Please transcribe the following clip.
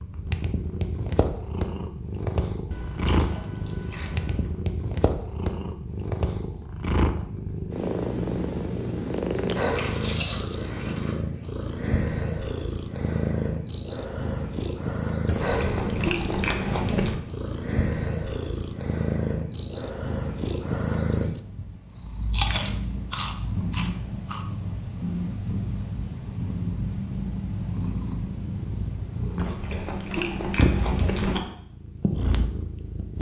(no speech)